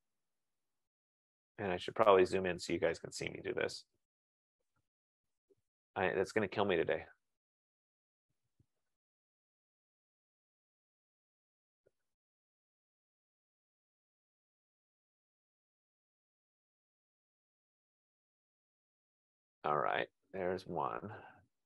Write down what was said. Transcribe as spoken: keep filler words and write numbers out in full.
And I should probably zoom in so you guys can see me do this. I, that's going to kill me today. All right, there's one.